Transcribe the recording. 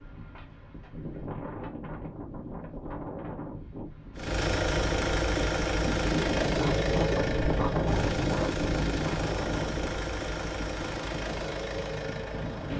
(no speech)